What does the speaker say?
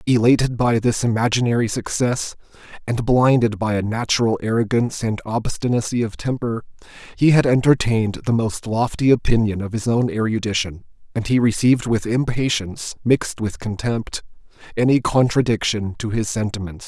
Elated by this imaginary success, and blinded by a natural arrogance and obstinacy of temper, he had entertained the most lofty opinion of his own erudition, and he received with impatience, mixed with contempt, any contradiction to his sentiments.